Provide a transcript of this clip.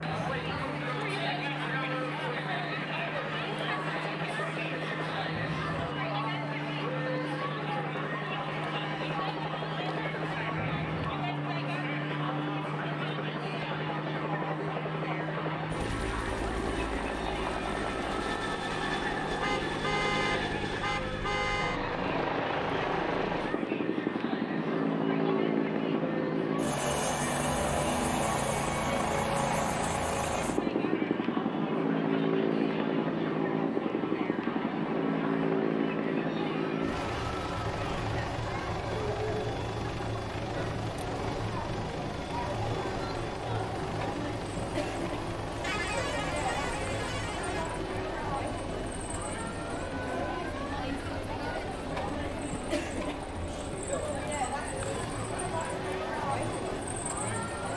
(no speech)